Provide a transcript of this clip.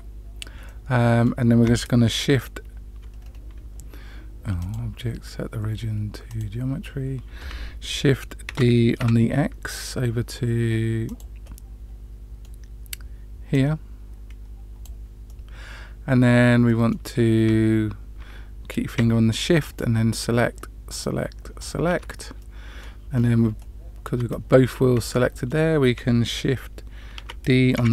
And then we're just going to shift object, set the region to geometry, shift D on the X over to here, and then we want to keep your finger on the shift and then select, and then because we've got both wheels selected there, we can shift D on the